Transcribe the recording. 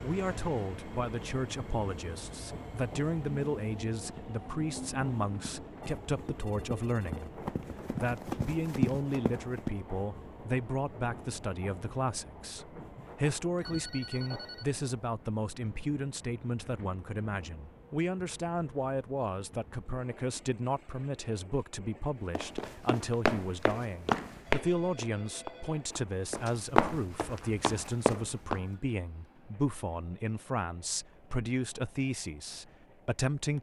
We are told by the church apologists that during the Middle Ages, the priests and monks kept up the torch of learning, that being the only literate people, they brought back the study of the classics. Historically speaking, this is about the most impudent statement that one could imagine. We understand why it was that Copernicus did not permit his book to be published until he was dying. The theologians point to this as a proof of the existence of a supreme being. Buffon in France produced a thesis attempting